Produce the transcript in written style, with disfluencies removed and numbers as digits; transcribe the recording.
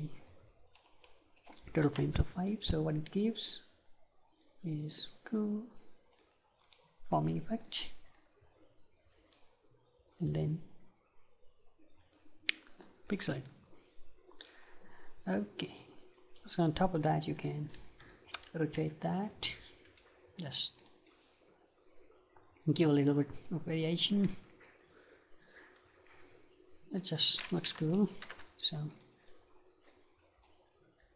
total frames of 5. So what it gives is cool forming effect, and then pixel. Okay, so on top of that you can rotate that, just give a little bit of variation. It just looks cool. So